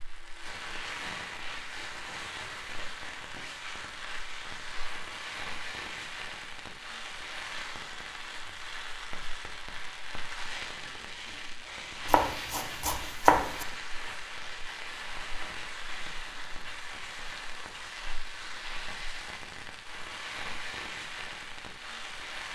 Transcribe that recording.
(no speech)